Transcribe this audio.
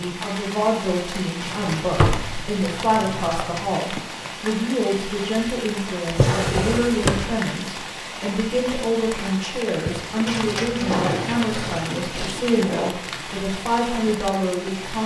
of the vaudeville team's book in the flat across the hall, would yield to the gentle influence of the literary Clemens and begin to overcome chairs under the illusion that Hammerstein was pursuing them with a $500 a week